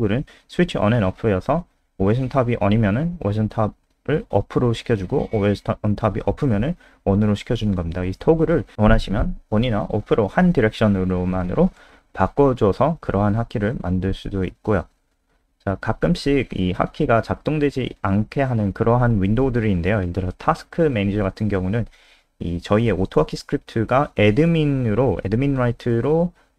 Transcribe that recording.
탑을 스위치 on and off여서 always on 탑이 on이면은 always on 탑을 off로 시켜주고 always on 탑이 off면은 on으로 시켜주는 겁니다. 이 토글을 원하시면 on이나 off로 한 디렉션으로만으로 바꿔줘서 그러한 핫키를 만들 수도 있고요. 자, 가끔씩 이 핫키가 작동되지 않게 하는 그러한 윈도우들이 있는데요. 예를 들어 타스크 매니저 같은 경우는 이 저희의 오토 핫키 스크립트가 애드민 라이트로